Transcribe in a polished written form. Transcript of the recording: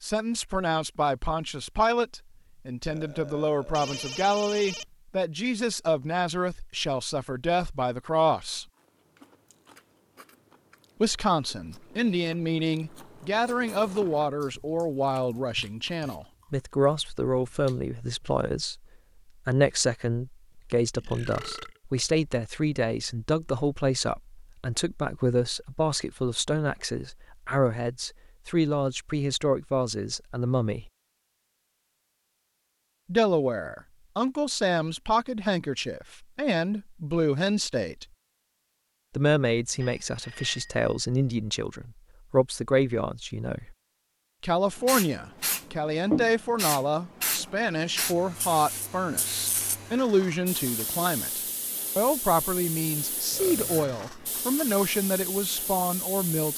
Sentence pronounced by Pontius Pilate, intendant of the lower province of Galilee, that Jesus of Nazareth shall suffer death by the cross. Wisconsin, Indian meaning gathering of the waters or wild rushing channel. Smith grasped the roll firmly with his pliers, and next second gazed upon dust. We stayed there 3 days and dug the whole place up, and took back with us a basket full of stone axes, arrowheads, 3 large prehistoric vases, and the mummy. Delaware, Uncle Sam's pocket handkerchief, and Blue Hen State. The mermaids he makes out of fishes' tails and Indian children. Robs the graveyards, you know. California, Caliente Fornala, Spanish for hot furnace, an allusion to the climate. Oil properly means seed oil, from the notion that it was spawn or milt